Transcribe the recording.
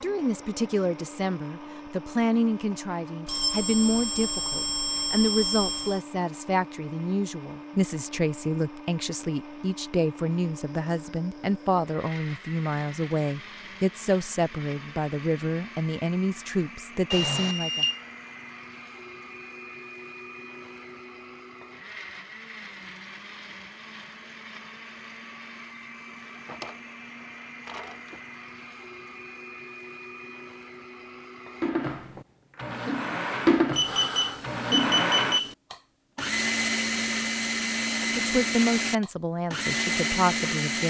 During this particular December, the planning and contriving had been more difficult, and the results less satisfactory than usual. Mrs. Tracy looked anxiously each day for news of the husband and father only a few miles away, yet so separated by the river and the enemy's troops that they seemed like a... Which was the most sensible answer she could possibly have given.